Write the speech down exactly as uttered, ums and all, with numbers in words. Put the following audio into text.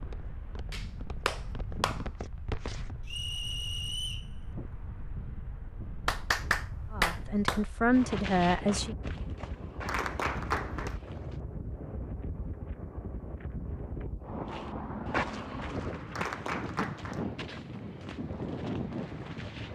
And confronted her as she...